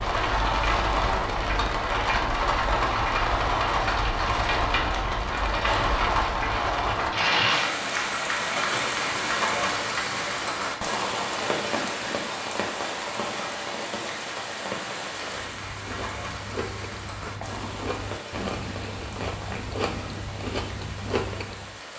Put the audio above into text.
(no speech)